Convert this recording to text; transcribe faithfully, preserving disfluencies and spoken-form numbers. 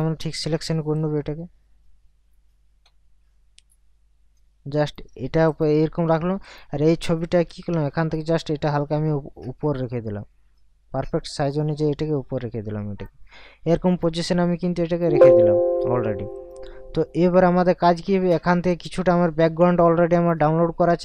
আমি ঠিক সিলেকশন করে নেব এটাকে, জাস্ট এটা এরকম রাখলাম। আর এই ছবিটা কি করলাম, এখান থেকে জাস্ট এটা হালকা আমি উপর রেখে দিলাম, পারফেক্ট সাইজ অনুযায়ী এটাকে উপর রেখে দিলাম। এটাকে এরকম পজিশন আমি কিন্তু এটাকে রেখে দিলাম অলরেডি। তো এবার আমাদের কাজ কি হবে, এখান থেকে কিছুটা আমার ব্যাকগ্রাউন্ড অলরেডি আমার ডাউনলোড করা আছে,